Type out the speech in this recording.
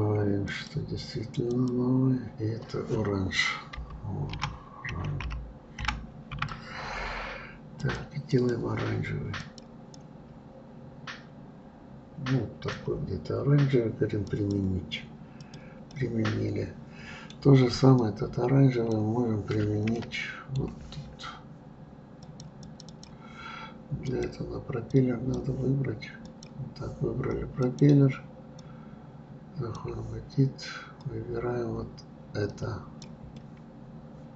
Что действительно новое, и это оранж. Так, делаем оранжевый. Ну, такой где-то оранжевый, говорим, применить. Применили. То же самое, этот оранжевый можем применить вот тут. Для этого пропеллер надо выбрать. Вот так, выбрали пропеллер. Заходим в edit, выбираем вот это.